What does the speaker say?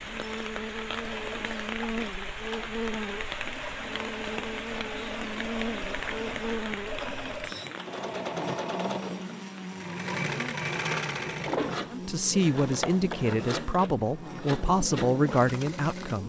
To see what is indicated as probable or possible regarding an outcome.